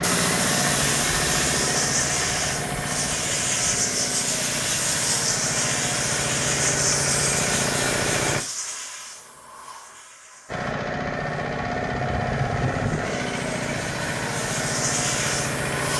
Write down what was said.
(no speech)